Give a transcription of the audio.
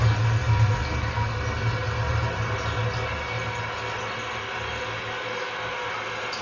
(no speech)